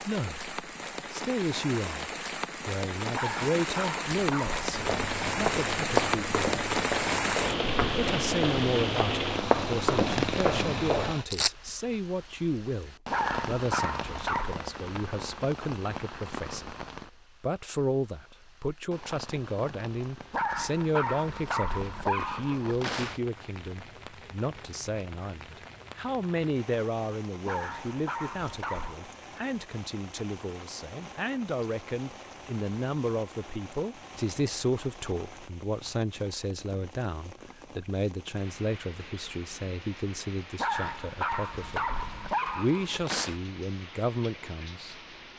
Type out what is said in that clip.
No, stay as you are, wearing neither greater nor less, like a better creature. Let us say no more about it, for such affairs shall be accounted, say what you will. Brother Sancho, said Carrasco, you have spoken like a professor. But for all that, put your trust in God and in Señor Don Quixote, for he will give you a kingdom, not to say an island. How many there are in the world who live without a government, and continue to live all the same, and are reckoned in the number of the people? It is this sort of talk, and what Sancho says lower down, that made the translator of the history say he considered this chapter apocryphal. We shall see when the government comes